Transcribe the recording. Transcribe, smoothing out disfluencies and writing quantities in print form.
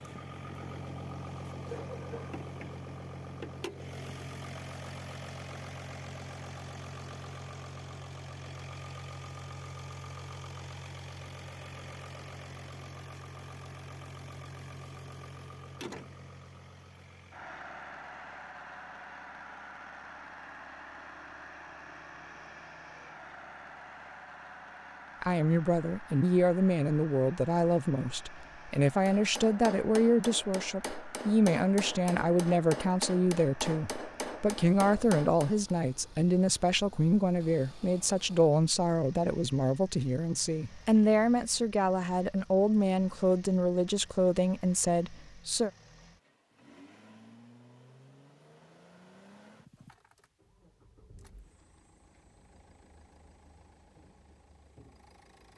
I am your brother, and ye are the man in the world that I love most. And if I understood that it were your disworship, ye may understand I would never counsel you thereto. But King Arthur and all his knights, and in especial Queen Guinevere, made such dole and sorrow that it was marvel to hear and see. And there met Sir Galahad, an old man clothed in religious clothing, and said, Sir,